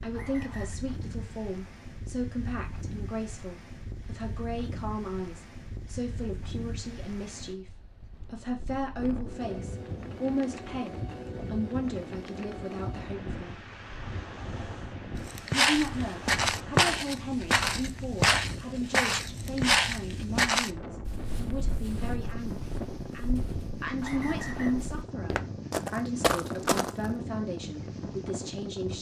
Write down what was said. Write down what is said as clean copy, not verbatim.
I would think of her sweet little form, so compact and graceful, of her grey, calm eyes, so full of purity and mischief, of her fair oval face, almost pale, and wonder if I could live without the hope of her. I do not know. Had I told Henry that we four had enjoyed such a famous time in my rooms, he would have been very angry, and he might have been the sufferer. Brandon stood upon a firmer foundation with this changing